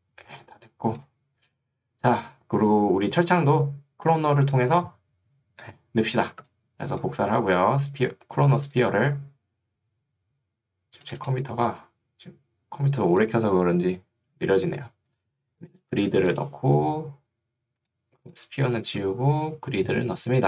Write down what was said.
오케이, 다 됐고. 자, 그리고 우리 철창도 클로너를 통해서 넣읍시다. 그래서 복사를 하고요. 클로너 스피어를. 제 컴퓨터가 지금 컴퓨터 오래 켜서 그런지 느려지네요. 그리드를 넣고 스피어는 지우고 그리드를 넣습니다.